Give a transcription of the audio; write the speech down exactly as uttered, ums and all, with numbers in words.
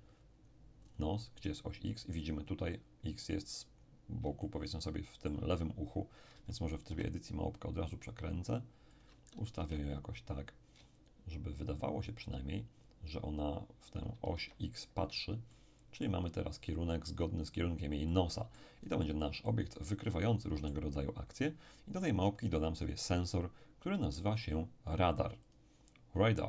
nos, gdzie jest oś X i widzimy tutaj X jest z boku, powiedzmy sobie w tym lewym uchu, więc może w trybie edycji małpka od razu przekręcę, ustawię ją jakoś tak, żeby wydawało się przynajmniej, że ona w tę oś X patrzy, czyli mamy teraz kierunek zgodny z kierunkiem jej nosa. I to będzie nasz obiekt wykrywający różnego rodzaju akcje. I do tej małpki dodam sobie sensor, który nazywa się radar. Radar.